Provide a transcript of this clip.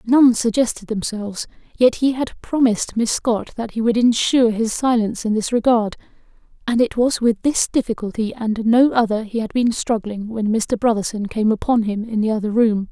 None suggested themselves, yet he had promised Miss Scott that he would ensure his silence in this regard, and it was with this difficulty and no other he had been struggling when Mr. Brotherson came upon him in the other room.